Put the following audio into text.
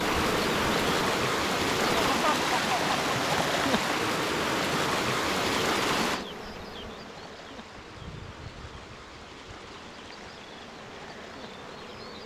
(no speech)